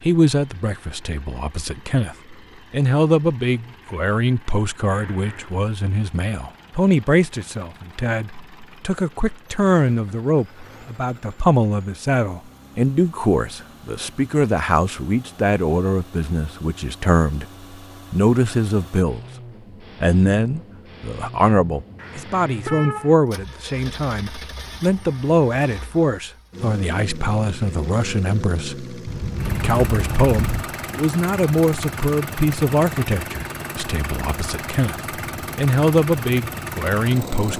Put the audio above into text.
He was at the breakfast table opposite Kenneth and held up a big, glaring postcard which was in his mail. Tony braced himself, and Tad took a quick turn of the rope about the pommel of his saddle. In due course, the Speaker of the House reached that order of business which is termed notices of bills, and then the Honorable, his body thrown forward at the same time, lent the blow added force. For the ice palace of the Russian Empress, Cowper's poem was not a more superb piece of architecture. This table opposite Kenneth, and held up a big, glaring postcard